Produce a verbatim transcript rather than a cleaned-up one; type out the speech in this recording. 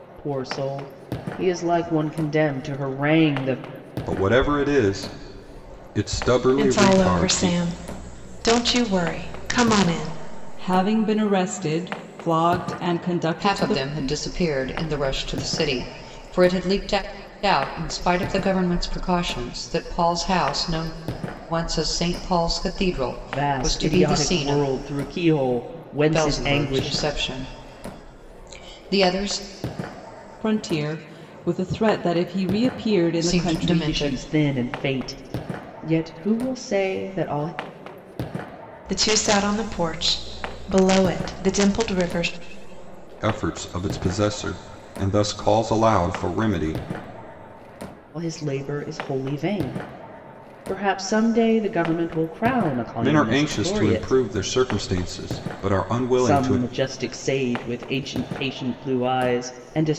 Poor soul. He is like one condemned to harangue the... But whatever it is, it's stubbornly It's all over, Sam. Don't you worry. Come on in. Having been arrested, flogged, and conducted Half of the... them had disappeared in the rush to the city, for it had leaked out, in spite of the government's precautions, that Paul's house, known once as Saint Paul's Cathedral, Vast, was to be the scene of through a keyhole, whence his anguish reception. The others... Frontier, with a threat that if he reappeared in the country... dimensions thin and fate. Yet who will say that all... The two sat on the porch. Below it, the dimpled river... efforts of its possessor, and thus calls aloud for remedy. His labor is wholly vain. Perhaps someday the government will crown a communist. Men are anxious to improve their circumstances, but are unwilling Some to... Some majestic sage with ancient patient blue eyes, and